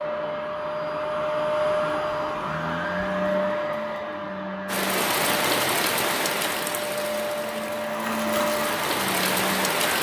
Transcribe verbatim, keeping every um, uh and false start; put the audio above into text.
(no speech)